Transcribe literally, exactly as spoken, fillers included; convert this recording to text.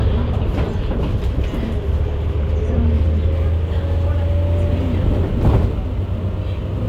(no speech)